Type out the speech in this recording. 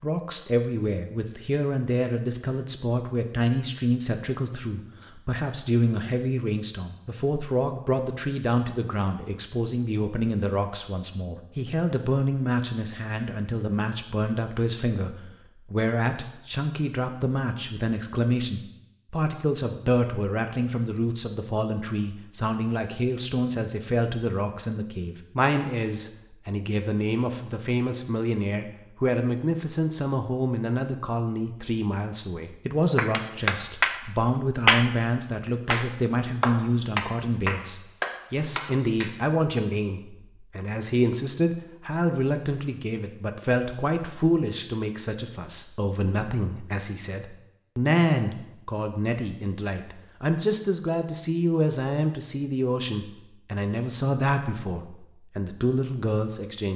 Rocks everywhere, with here and there a discolored spot where tiny streams had trickled through, perhaps during a heavy rainstorm. The fourth rock brought the tree down to the ground, exposing the opening in the rocks once more. He held a burning match in his hand until the match burned up to his finger, whereat Chunky dropped the match with an exclamation. Particles of dirt were rattling from the roots of the fallen tree, sounding like hailstones as they fell to the rocks in the cave. "Mine is," and he gave the name of the famous millionaire who had a magnificent summer home in another colony 3 miles away. It was a rough chest, bound with iron bands that looked as if they might have been used on cotton bales. "Yes, indeed, I want your name." And as he insisted, Hal reluctantly gave it, but felt quite foolish to make such a fuss over nothing, as he said. "Nan!" called Nettie in delight. "I'm just as glad to see you as I am to see the ocean, and I never saw that before." And the two little girls exchanged